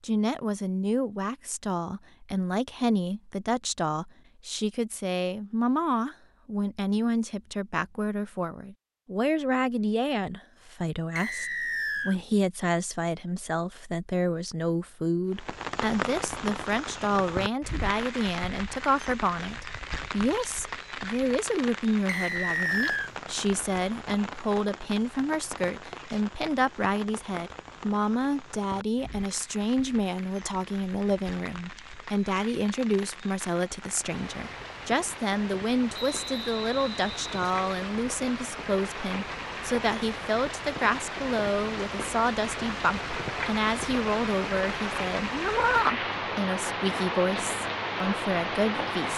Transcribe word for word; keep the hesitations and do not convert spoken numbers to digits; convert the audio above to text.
Jeanette was a new wax doll, and like Henny, the Dutch doll, she could say, "Mama," when anyone tipped her backward or forward. "Where's Raggedy Ann?" Fido asked, when he had satisfied himself that there was no food. At this, the French doll ran to Raggedy Ann and took off her bonnet. "Yes, there is a rip in your head, Raggedy," she said, and pulled a pin from her skirt and pinned up Raggedy's head. Mama, Daddy, and a strange man were talking in the living room, and Daddy introduced Marcella to the stranger. Just then, the wind twisted the little Dutch doll and loosened his clothespin so that he fell to the grass below with a sawdusty bump, and as he rolled over, he said, "Mama," in a squeaky voice, on for a good feast.